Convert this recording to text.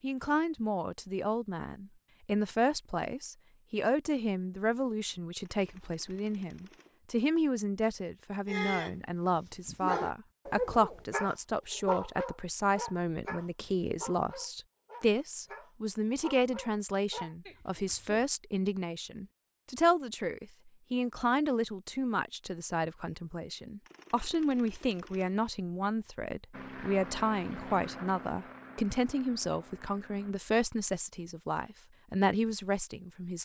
He inclined more to the old man. In the first place, he owed to him the revolution which had taken place within him. To him he was indebted for having known and loved his father. A clock does not stop short at the precise moment when the key is lost. This was the mitigated translation of his first indignation. To tell the truth, he inclined a little too much to the side of contemplation. Often when we think we are knotting one thread, we are tying quite another. Contenting himself with conquering the first necessities of life, and that he was resting from his